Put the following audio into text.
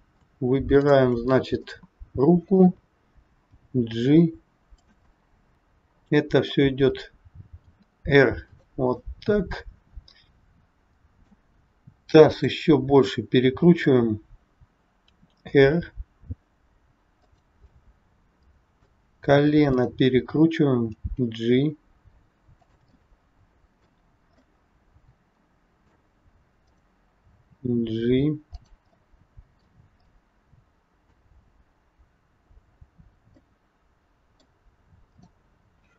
Выбираем, значит, руку G. Это все идет R. Вот так. Таз еще больше перекручиваем. R. Колено перекручиваем. G. G.